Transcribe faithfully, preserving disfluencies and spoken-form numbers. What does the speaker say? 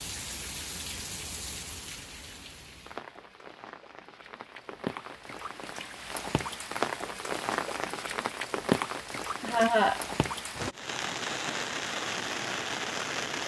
Haha.